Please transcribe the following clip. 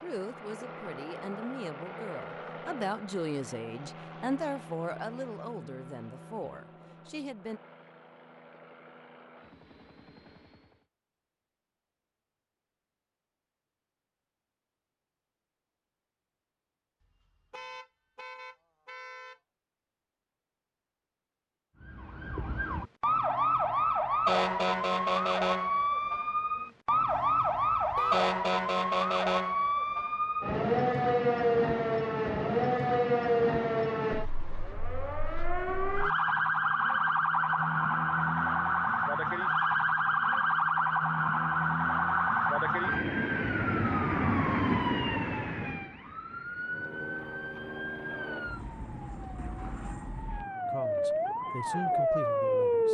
Ruth was a pretty and amiable girl, about Julia's age, and therefore a little older than the four. She had been They soon completed their